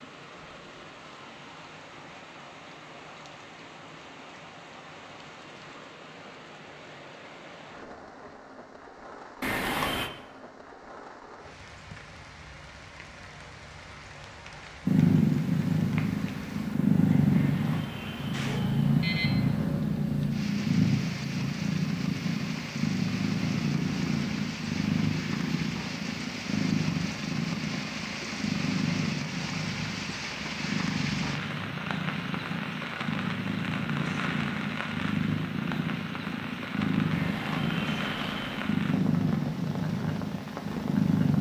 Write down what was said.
(no speech)